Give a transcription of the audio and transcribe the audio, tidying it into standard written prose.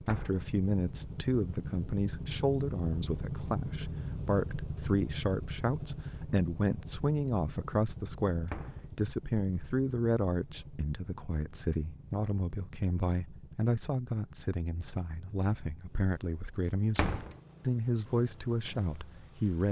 After a few minutes, two of the companies shouldered arms with a clash, barked 3 sharp shouts, and went swinging off across the square, disappearing through the red arch into the quiet city. An automobile came by, and I saw Gott sitting inside, laughing, apparently with great amusement. Raising his voice to a shout, he read